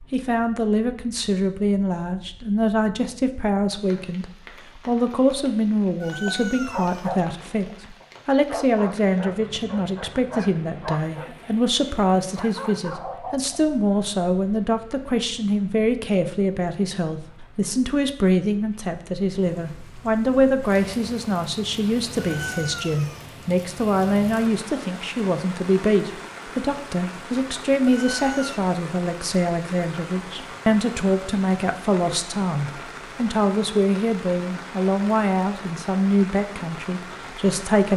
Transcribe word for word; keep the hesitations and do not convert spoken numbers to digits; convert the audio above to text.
He found the liver considerably enlarged and the digestive powers weakened, while the course of mineral waters had been quite without effect. Alexey Alexandrovitch had not expected him that day, and was surprised at his visit, and still more so when the doctor questioned him very carefully about his health, listened to his breathing and tapped at his liver. "Wonder whether Grace is as nice as she used to be," says Jim. "Next to Eileen I used to think she wasn't to be beat." The doctor was extremely dissatisfied with Alexey Alexandrovitch, and to talk to make up for lost time, and told us where he had been, a long way out in some new back country, just taken